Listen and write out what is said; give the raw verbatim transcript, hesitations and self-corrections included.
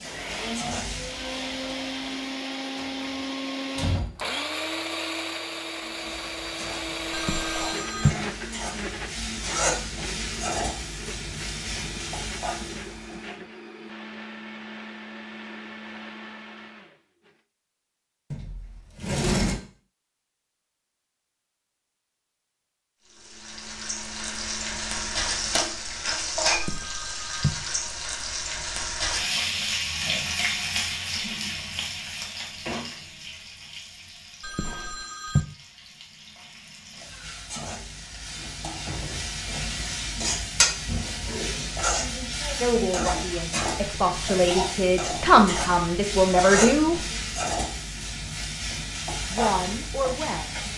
Go there, Lucky, expostulated Kid. Come, come, this will never do. Run or wet?